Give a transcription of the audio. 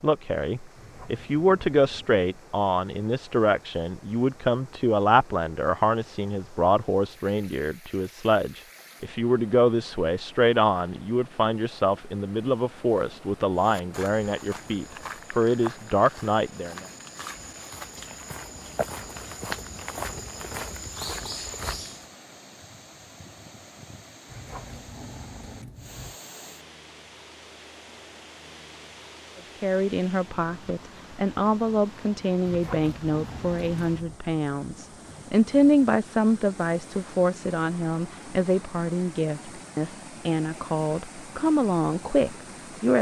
Look, Harry, if you were to go straight on in this direction, you would come to a Laplander harnessing his broad-horsed reindeer to his sledge. If you were to go this way, straight on, you would find yourself in the middle of a forest with a lion glaring at your feet, for it is dark night there now. Carried in her pocket an envelope containing a banknote for £100, intending by some device to force it on him as a parting gift. Anna called, "Come along, quick! You're